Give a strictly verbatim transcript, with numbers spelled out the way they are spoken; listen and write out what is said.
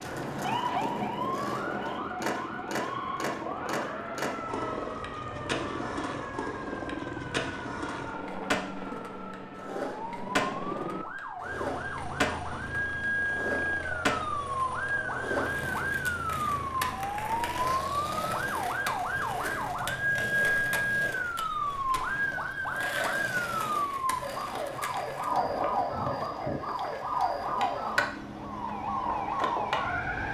(no speech)